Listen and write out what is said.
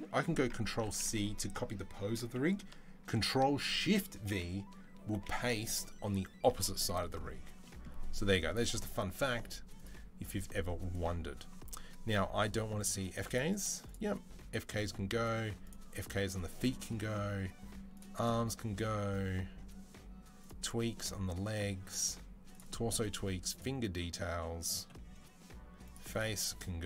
I can go Control C to copy the pose of the rig. Control Shift V will paste on the opposite side of the rig. So there you go. That's just a fun fact if you've ever wondered. Now, I don't want to see FKs. Yep, FKs can go. FKs on the feet can go. Arms can go. Tweaks on the legs. Torso tweaks. Finger details. Face can